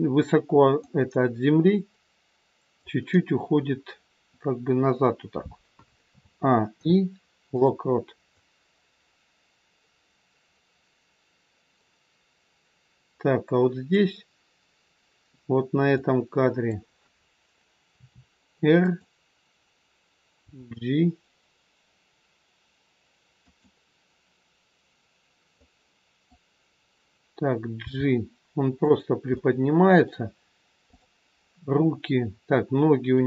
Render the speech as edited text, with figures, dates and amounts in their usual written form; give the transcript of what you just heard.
высоко это от земли, чуть-чуть уходит как бы назад вот так. И локрот. Так, а вот здесь, вот на этом кадре R, G, так, G, он просто приподнимается, руки, так, ноги у него